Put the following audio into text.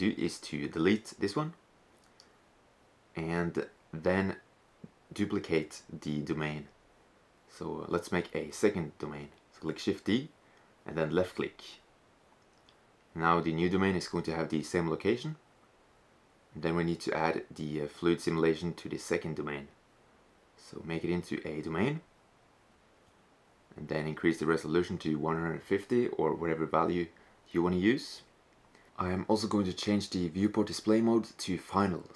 do is to delete this one and then duplicate the domain. So let's make a second domain. So click Shift D and then left click. Now the new domain is going to have the same location. And then we need to add the fluid simulation to the second domain. So make it into a domain and then increase the resolution to 150 or whatever value you want to use. I am also going to change the viewport display mode to final,